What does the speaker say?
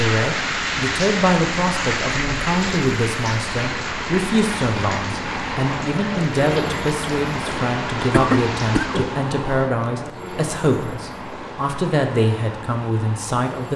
Eric, deterred by the prospect of an encounter with this monster, refused to advance, and even endeavored to persuade his friend to give up the attempt to enter paradise as hopeless, after that they had come within sight of the